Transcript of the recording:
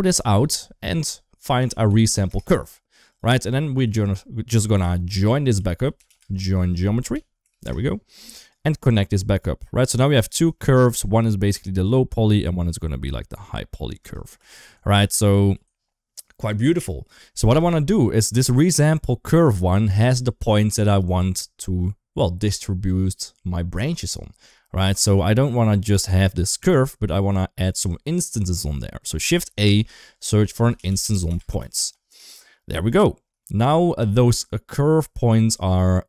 this out and find a resample curve, right? And then we're just gonna join this back up, join geometry, there we go, and connect this back up, right? So now we have two curves. One is basically the low poly and one is gonna be like the high poly curve, right? So quite beautiful. So what I wanna do is this resample curve one has the points that I want to, well, distribute my branches on, right? So I don't want to just have this curve, but I want to add some instances on there. So Shift A, search for an instance on points. There we go. Now those curve points are